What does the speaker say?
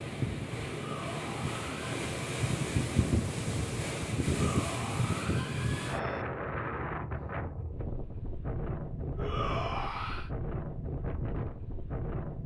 (no speech)